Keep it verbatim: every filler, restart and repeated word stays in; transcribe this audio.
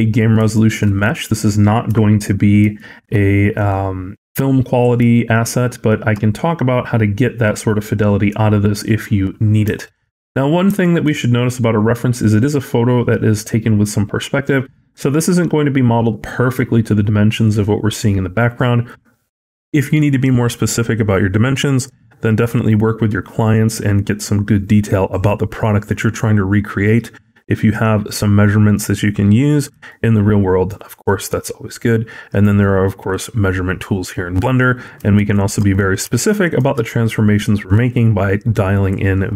game resolution mesh. This is not going to be a um, film quality asset, but I can talk about how to get that sort of fidelity out of this if you need it. Now, one thing that we should notice about a reference is it is a photo that is taken with some perspective. So this isn't going to be modeled perfectly to the dimensions of what we're seeing in the background. If you need to be more specific about your dimensions, then definitely work with your clients and get some good detail about the product that you're trying to recreate. If you have some measurements that you can use in the real world, of course, that's always good. And then there are, of course, measurement tools here in Blender. And we can also be very specific about the transformations we're making by dialing in